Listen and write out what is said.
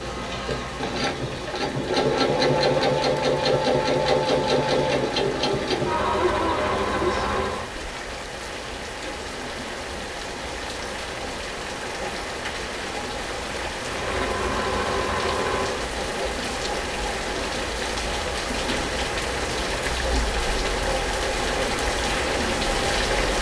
(no speech)